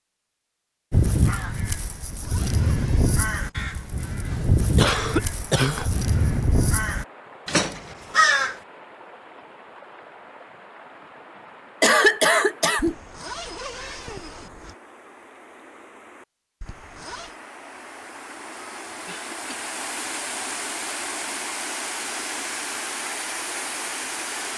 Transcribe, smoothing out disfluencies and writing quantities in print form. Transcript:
(no speech)